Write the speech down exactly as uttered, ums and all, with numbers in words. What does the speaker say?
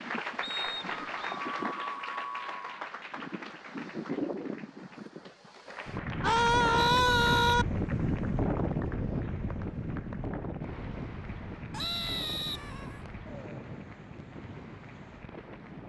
(no speech)